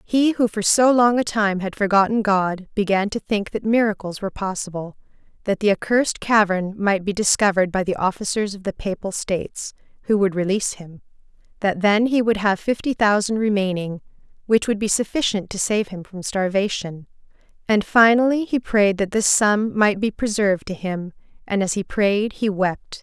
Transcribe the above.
He who for so long a time had forgotten God began to think that miracles were possible, that the accursed cavern might be discovered by the officers of the Papal States, who would release him, that then he would have 50,000 remaining, which would be sufficient to save him from starvation. And finally he prayed that this sum might be preserved to him, and as he prayed he wept,